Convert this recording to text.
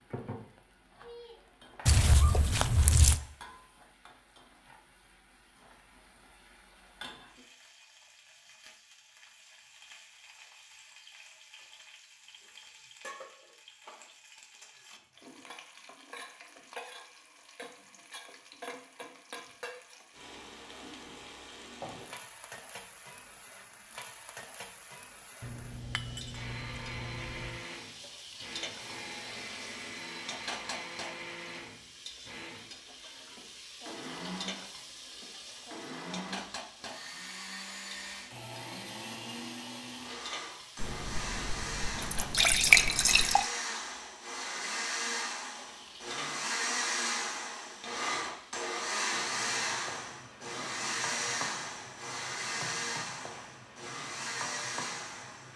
(no speech)